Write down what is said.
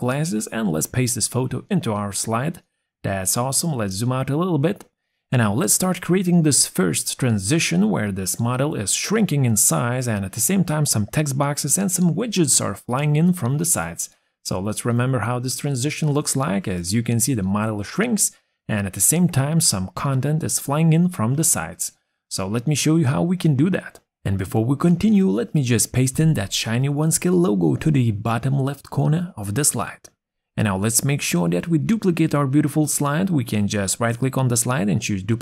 glasses, and let's paste this photo into our slide. That's awesome. Let's zoom out a little bit. And now let's start creating this first transition where this model is shrinking in size and at the same time some text boxes and some widgets are flying in from the sides. So let's remember how this transition looks like. As you can see, the model shrinks and at the same time some content is flying in from the sides. So let me show you how we can do that. And before we continue, let me just paste in that shiny OneScale logo to the bottom left corner of the slide. And now let's make sure that we duplicate our beautiful slide. We can just right click on the slide and choose duplicate.